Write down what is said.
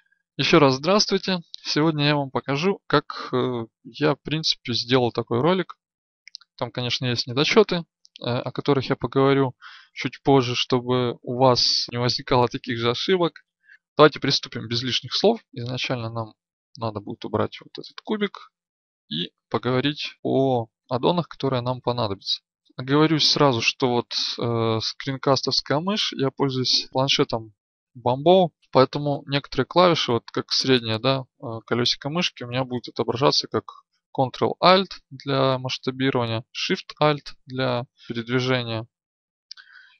Еще раз здравствуйте. Сегодня я вам покажу, как я, в принципе, сделал такой ролик. Там, конечно, есть недочеты, о которых я поговорю чуть позже, чтобы у вас не возникало таких же ошибок. Давайте приступим без лишних слов. Изначально нам надо будет убрать вот этот кубик и поговорить о аддонах, которые нам понадобятся. Оговорюсь сразу, что вот скринкастовская мышь, я пользуюсь планшетом Bambo, поэтому некоторые клавиши, вот как средняя, да, колесико мышки, у меня будет отображаться как Ctrl-Alt для масштабирования, Shift-Alt для передвижения.